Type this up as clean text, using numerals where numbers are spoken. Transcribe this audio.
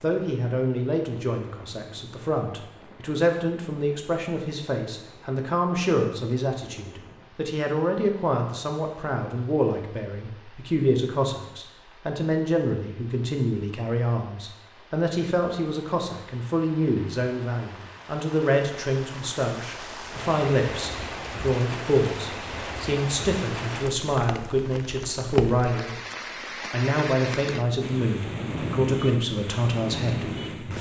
Though he had only lately joined the Cossacks at the front, it was evident from the expression of his face and the calm assurance of his attitude that he had already acquired the somewhat proud and warlike bearing peculiar to Cossacks and to men generally who continually carry arms, and that he felt he was a Cossack and fully knew his own value. Under the red trimmed moustache, the fine lips, drawn at the corners, seemed stiffened into a smile of good-natured subtle raillery, and now by the faint light of the moon he caught a glimpse of a Tartar's head.